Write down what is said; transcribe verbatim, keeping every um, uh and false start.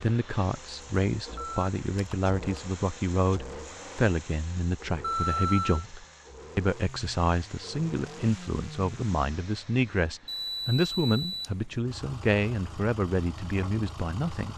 Then the carts, raised by the irregularities of the rocky road, fell again in the track with a heavy jolt. Labour exercised a singular influence over the mind of this negress, and this woman, habitually so gay and forever ready to be amused by nothing,